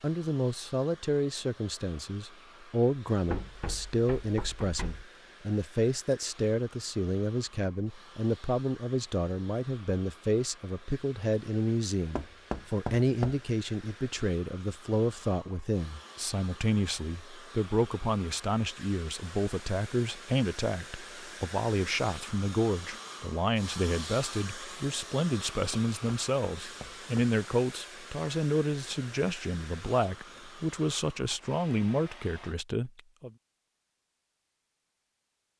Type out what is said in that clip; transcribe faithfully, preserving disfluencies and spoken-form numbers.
Under the most solitary circumstances, old Grummet was still inexpressive, and the face that stared at the ceiling of his cabin and the problem of his daughter might have been the face of a pickled head in a museum, for any indication it betrayed of the flow of thought within. Simultaneously, there broke upon the astonished ears of both attackers and attacked a volley of shots from the gorge. The lions they had bested were splendid specimens themselves, and in their coats Tarzan noted a suggestion of the black, which was such a strongly marked characteristic